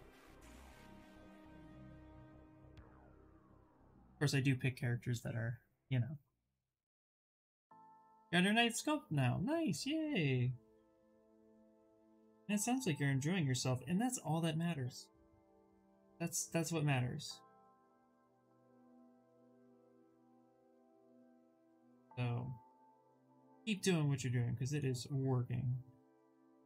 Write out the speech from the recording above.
Of course, I do pick characters that are, you know. Got your night scope now. Nice, yay! And it sounds like you're enjoying yourself, and that's all that matters. That's what matters. So keep doing what you're doing, because it is working.